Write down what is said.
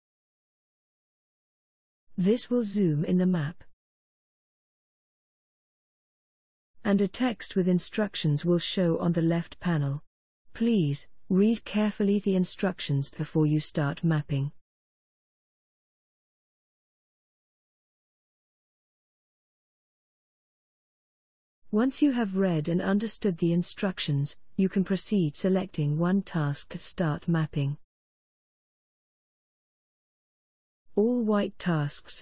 This will zoom in the map. And a text with instructions will show on the left panel. Please, read carefully the instructions before you start mapping. Once you have read and understood the instructions, you can proceed selecting one task to start mapping. All white tasks